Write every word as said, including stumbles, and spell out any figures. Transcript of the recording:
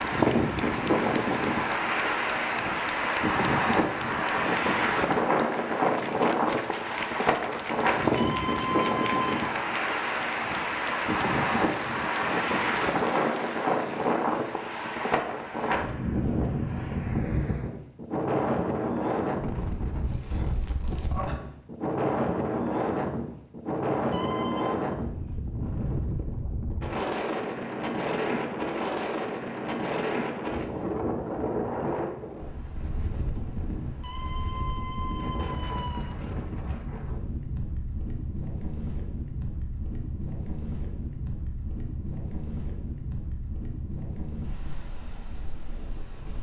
(no speech)